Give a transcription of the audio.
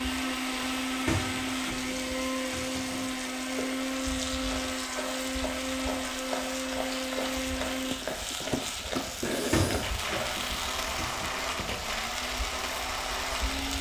(no speech)